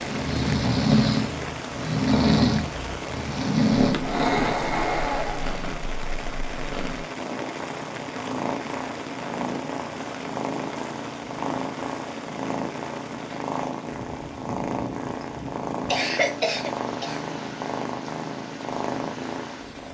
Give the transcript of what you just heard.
(no speech)